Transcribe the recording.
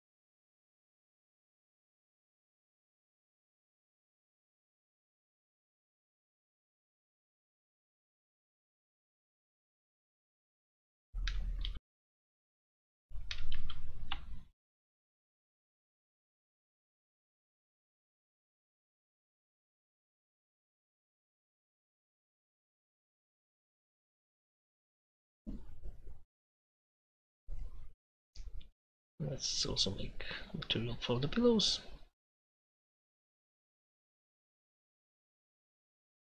Let's also make material for the pillows.